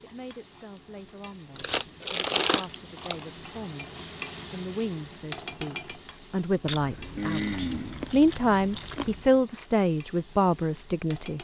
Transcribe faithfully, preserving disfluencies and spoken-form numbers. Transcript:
It made itself later on, then, when it was after the gale had descended, from the wings, so to speak, and with the lights out. Meantime he filled the stage with barbarous dignity.